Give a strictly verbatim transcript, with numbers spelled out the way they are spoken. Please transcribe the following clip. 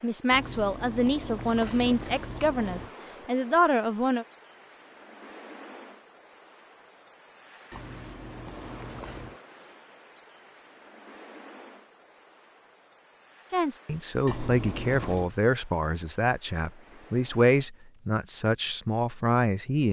Miss Maxwell, as the niece of one of Maine's ex-governors, and the daughter of one of Ain't so plaguey careful of their spars as that chap. Leastways, not such small fry as he is.